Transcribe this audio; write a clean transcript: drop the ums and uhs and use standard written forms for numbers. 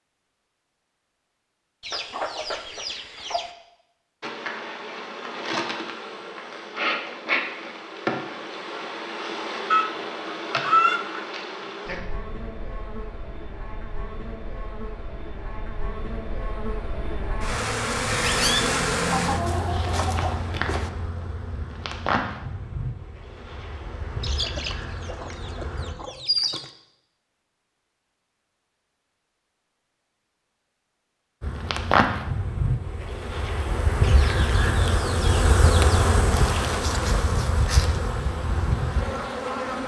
(no speech)